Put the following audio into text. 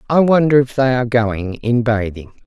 I wonder if they are going in bathing.